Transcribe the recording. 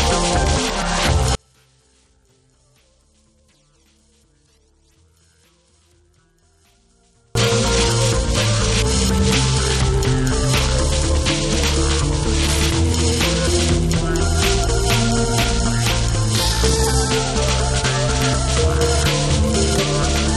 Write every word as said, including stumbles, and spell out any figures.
(no speech)